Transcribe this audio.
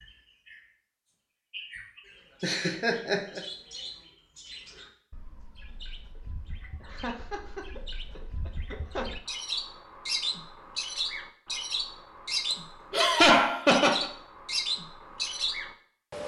(no speech)